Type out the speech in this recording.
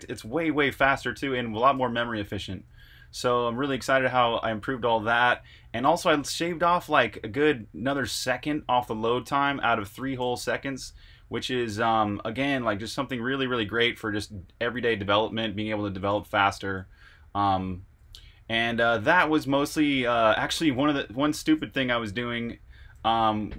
it's way faster too, and a lot more memory efficient. So I'm really excited how I improved all that. And also I shaved off like another second off the load time out of 3 whole seconds, which is again like just something really great for just everyday development, being able to develop faster. That was mostly actually one stupid thing I was doing